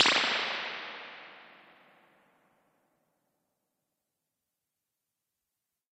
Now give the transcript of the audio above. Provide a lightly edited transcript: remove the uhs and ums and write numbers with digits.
(no speech)